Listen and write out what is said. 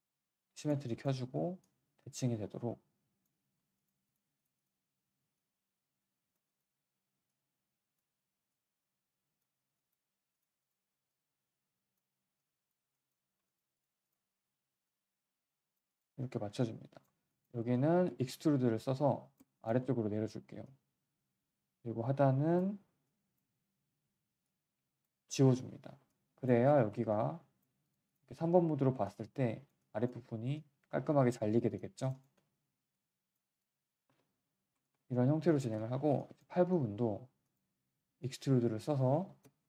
시메트리 켜주고 대칭이 되도록 이렇게 맞춰줍니다. 여기는 익스트루드를 써서 아래쪽으로 내려줄게요. 그리고 하단은 지워줍니다. 그래야 여기가 3번 모드로 봤을 때 아랫부분이 깔끔하게 잘리게 되겠죠. 이런 형태로 진행을 하고 팔 부분도 익스트루드를 써서